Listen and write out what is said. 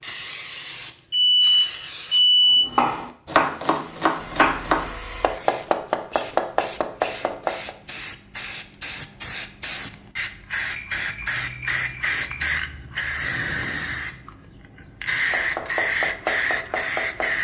(no speech)